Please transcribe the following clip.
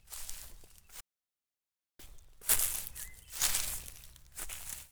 (no speech)